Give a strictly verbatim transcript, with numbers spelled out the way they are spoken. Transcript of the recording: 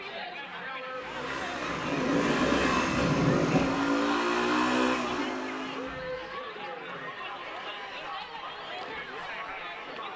(no speech)